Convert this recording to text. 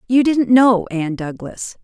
You didn't know Ann Douglas.